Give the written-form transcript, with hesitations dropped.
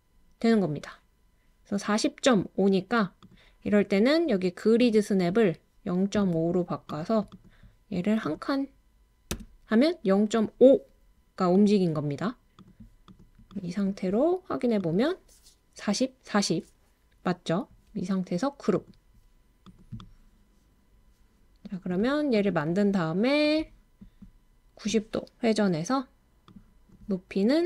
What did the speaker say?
되는 겁니다. 그래서 40.5니까 이럴 때는 여기 그리드 스냅을 0.5로 바꿔서 얘를 한 칸 하면 0.5가 움직인 겁니다. 이 상태로 확인해 보면 40, 40 맞죠? 이 상태에서 그룹. 자, 그러면 얘를 만든 다음에 90도 회전해서 높이는